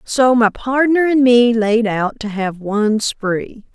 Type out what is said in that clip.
So my partner and me laid out to have one spree.